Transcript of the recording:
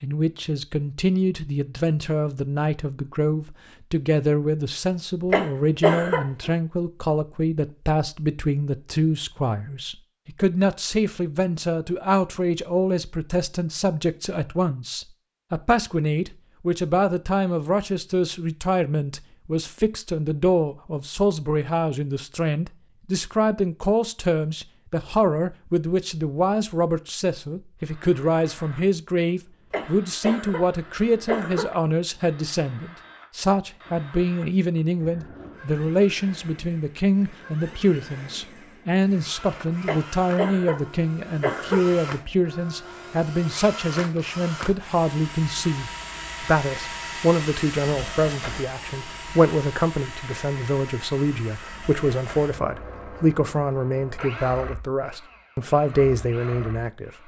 in which is continued the adventure of the Knight of the Grove, together with the sensible, original, and tranquil colloquy that passed between the two squires. He could not safely venture to outrage all his Protestant subjects at once. A pasquinade, which about the time of Rochester's retirement was fixed on the door of Salisbury House in the Strand, described in coarse terms the horror with which the wise Robert Cecil, if he could rise from his grave, would see to what a creature his honours had descended. Such had been, even in England, the relations between the king and the Puritans, and in Scotland the tyranny of the king and the fury of the Puritans had been such as Englishmen could hardly conceive. Battus, one of the two generals present at the action, went with a company to defend the village of Silegia, which was unfortified. Lycophron remained to give battle with the rest. In 5 days they remained inactive.